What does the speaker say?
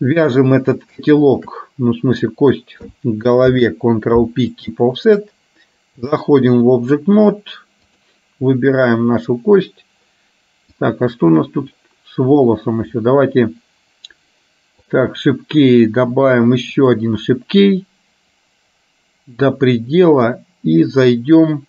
Вяжем этот котелок, ну в смысле кость к голове, Ctrl-P, Keep Offset. Заходим в Object Mode, выбираем нашу кость. Так, а что у нас тут с волосом еще? Давайте, так, шипкей, добавим еще один шипкей до предела и зайдем